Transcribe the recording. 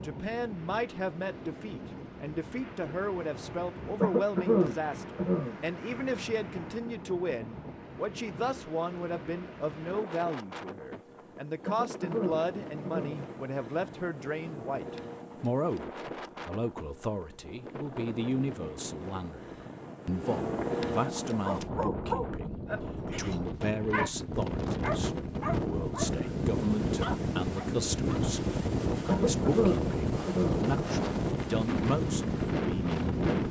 Japan might have met defeat, and defeat to her would have spelt overwhelming disaster. And even if she had continued to win, what she thus won would have been of no value to her, and the cost in blood and money would have left her drained white. Moreover, a local authority will be the universal landlord, involve a vast amount of bookkeeping between the various authorities, the world state government and the customers. And this bookkeeping will naturally be done mostly in menial ways.